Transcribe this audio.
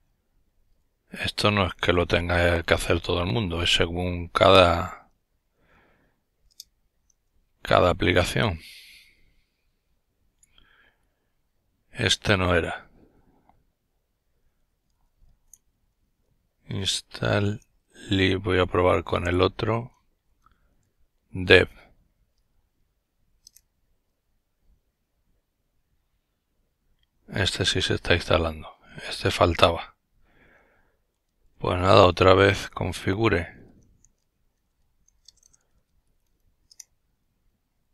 Esto no es que lo tenga que hacer todo el mundo, es según cada aplicación. Este no era. Install lib, voy a probar con el otro. Dev. Este sí se está instalando. Este faltaba. Pues nada, otra vez configure.